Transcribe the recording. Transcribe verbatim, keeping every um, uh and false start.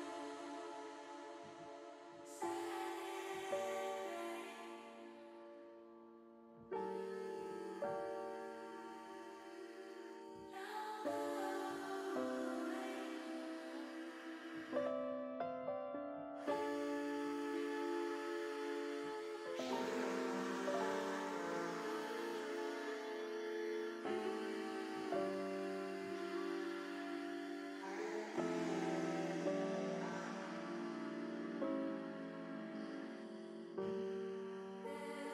(no speech)